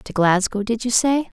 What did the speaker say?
To Glasgow, did you say?